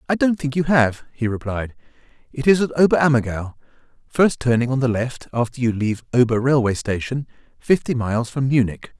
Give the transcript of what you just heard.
"I don't think you have," he replied. "It is at Oberammergau, first turning on the left after you leave Ober railway station, 50 miles from Munich.